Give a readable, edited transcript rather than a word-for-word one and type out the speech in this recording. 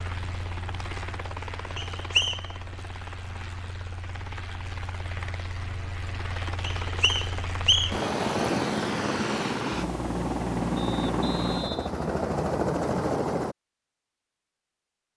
(no speech)